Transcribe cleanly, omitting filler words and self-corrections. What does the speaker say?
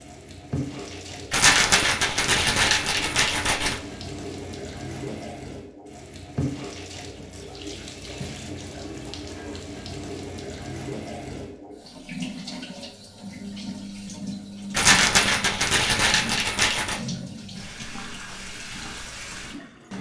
(no speech)